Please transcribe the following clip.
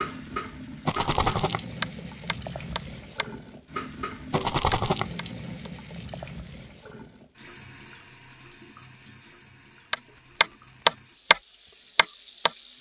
(no speech)